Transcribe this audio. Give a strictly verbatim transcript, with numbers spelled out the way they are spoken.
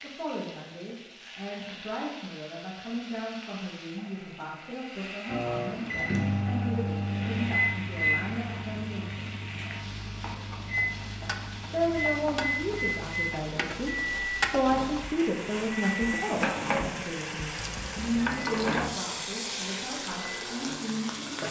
The following Monday, Anne surprised Mirabella by coming down from her room with a basket of books on her arm and said, "I'm going to take back into a land of examination." "There were no more diseases after diagnosis, so I concluded there was nothing else," said Felicity. "Please give me that basket. Take my hat. Please, please."